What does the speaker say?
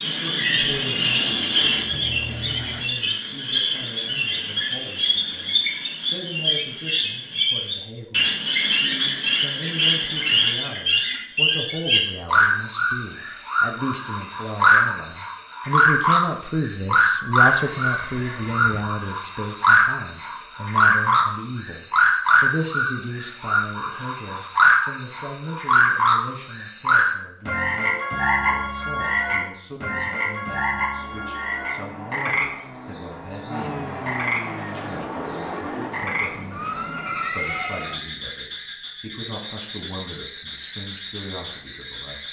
Porque in the end, Caesar kind of, I don't know, been told something. Says in Metaphysicians, according to Hegel, from any one piece of reality, what the whole of reality must be, at least in its large outline. And if we cannot prove this, we also cannot prove the unreality of space and time, and matter and evil. For this is deduced by Hegel from the fragmentary and relational character of these things, solved through the sufficient indefiniteness which, something or other, that what a bad meaning, which corresponds to a complete self-recognition, but in spite of his endeavors, equals not touch the wonder and the strange curiosities of the last